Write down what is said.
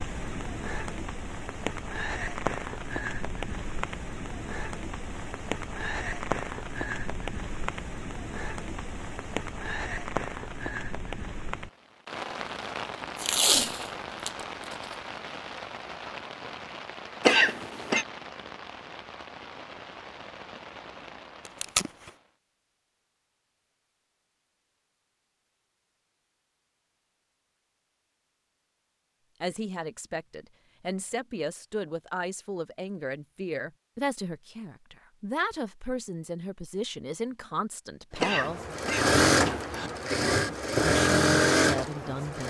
As he had expected, and Sepia stood with eyes full of anger and fear. But as to her character, that of persons in her position is in constant peril. Said and done better.